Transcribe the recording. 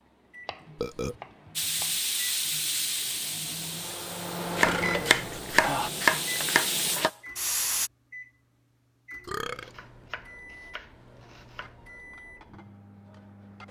(no speech)